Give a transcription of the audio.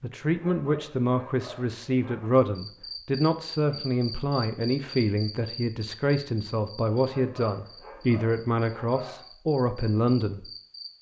The treatment which the Marquis received at Rudham did not certainly imply any feeling that he had disgraced himself by what he had done, either at Manor Cross or up in London.